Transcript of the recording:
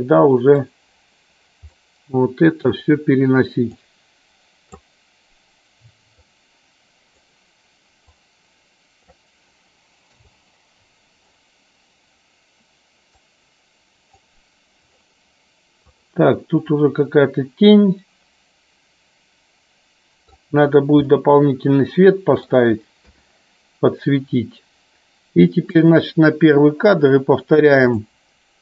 Тогда уже вот это все переносить. Так, тут уже какая-то тень. Надо будет дополнительный свет поставить, подсветить. И теперь, значит, на первый кадр и повторяем